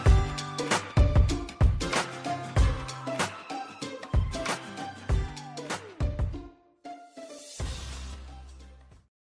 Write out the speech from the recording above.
(no speech)